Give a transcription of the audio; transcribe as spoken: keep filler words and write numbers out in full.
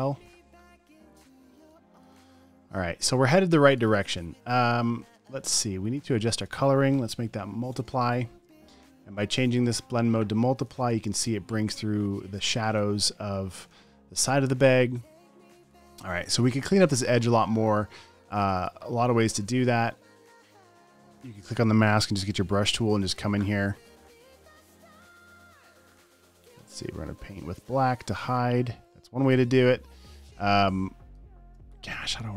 All right, so we're headed the right direction. Um, let's see, we need to adjust our coloring. Let's make that multiply. And by changing this blend mode to multiply, you can see it brings through the shadows of the side of the bag. All right, so we can clean up this edge a lot more. Uh, a lot of ways to do that. You can click on the mask and just get your brush tool and just come in here. Let's see, we're gonna paint with black to hide. That's one way to do it. Um, gosh, I don't